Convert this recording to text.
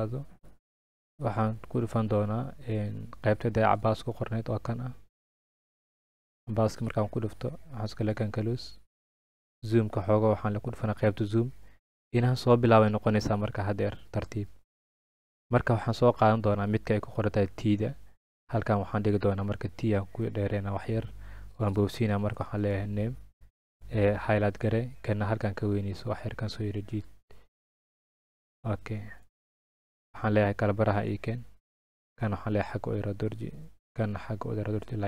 waxaan ku dhufan doonaa qaybta Abbas ku qorneed oo kan ah Abbas markaan ku dhufto waxaan iska leekan kalus zoom ka xoogo waxaan la ku dhufanaa qaybta zoom inaan soo bilaabay noqonaysa marka hadeer tartiib marka waxaan soo qaadan doonaa midka ay ku qortay tiida halkan waxaan dhigi doonaa marka tii aan ku dheereena wax yar waan boobsiinaa marka waxaan leeyahay name highlight gare kana halkan ka weynayso wax yar kan soo yiri jiid okay waxaan leeyahay kala baraha icon kan waxaan leeyahay xaq oo ira dorji kan xaq oo ira dorji